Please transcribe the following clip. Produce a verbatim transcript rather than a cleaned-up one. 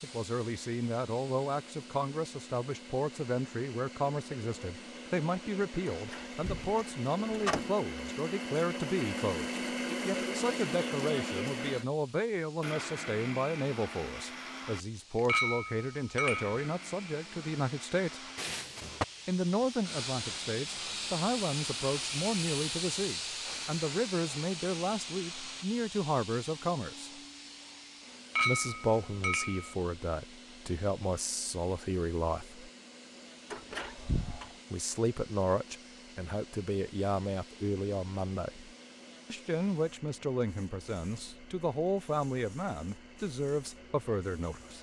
It was early seen that, although acts of Congress established ports of entry where commerce existed, they might be repealed, and the ports nominally closed or declared to be closed. Yet such a declaration would be of no avail unless sustained by a naval force, as these ports were located in territory not subject to the United States. In the northern Atlantic states, the highlands approached more nearly to the sea, and the rivers made their last leap near to harbors of commerce. Missus Bolton was here for a day, to help my solitary life. We sleep at Norwich, and hope to be at Yarmouth early on Monday. The question which Mister Lincoln presents to the whole family of man deserves a further notice.